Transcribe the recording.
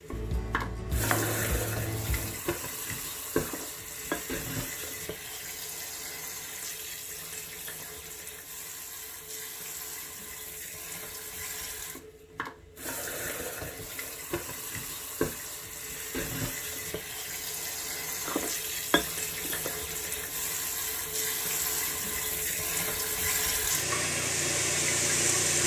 (no speech)